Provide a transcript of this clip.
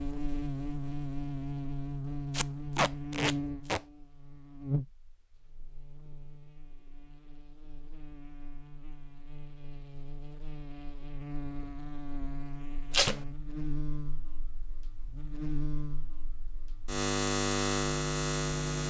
(no speech)